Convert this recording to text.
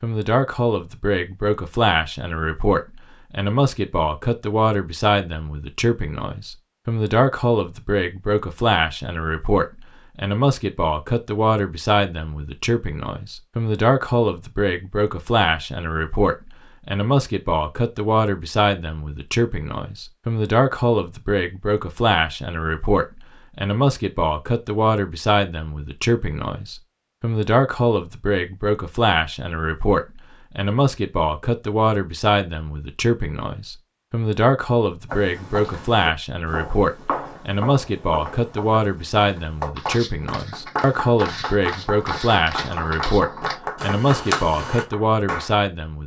From the dark hull of the brig broke a flash and a report, and a musket ball cut the water beside them with a chirping noise. From the dark hull of the brig broke a flash and a report, and a musket ball cut the water beside them with a chirping noise. From the dark hull of the brig broke a flash and a report, and a musket ball cut the water beside them with a chirping noise. From the dark hull of the brig broke a flash and a report, and a musket ball cut the water beside them with a chirping noise. From the dark hull of the brig broke a flash and a report, and a musket ball cut the water beside them with a chirping noise. From the dark hull of the brig broke a flash and a report, and a musket ball cut the water beside them with a chirping noise. The dark hull of the brig broke a flash and a report, and a musket ball cut the water beside them with